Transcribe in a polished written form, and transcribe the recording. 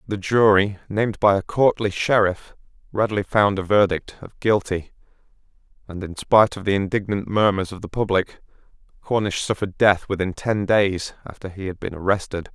The jury, named by a courtly sheriff, readily found a verdict of guilty, and in spite of the indignant murmurs of the public, Cornish suffered death within 10 days after he had been arrested.